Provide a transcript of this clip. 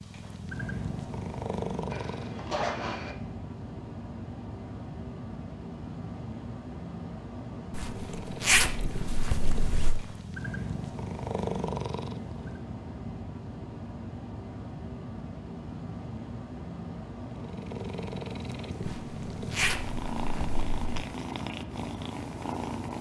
(no speech)